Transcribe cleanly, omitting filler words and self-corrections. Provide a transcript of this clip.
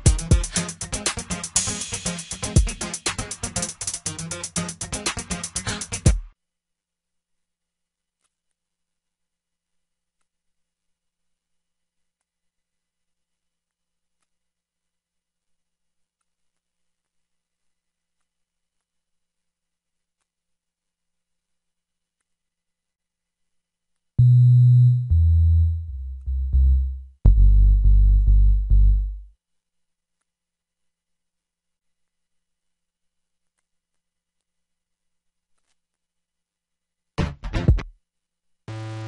(no speech)